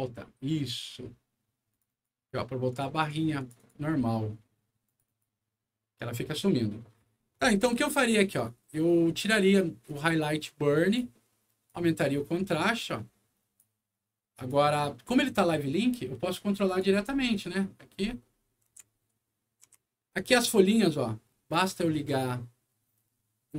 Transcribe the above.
volta. Isso. Ó, para voltar a barrinha normal. Ela fica sumindo. Tá, então o que eu faria aqui, ó? Eu tiraria o Highlight Burn, aumentaria o contraste, ó. Agora, como ele tá Live Link, eu posso controlar diretamente, né? Aqui as folhinhas, ó. Basta eu ligar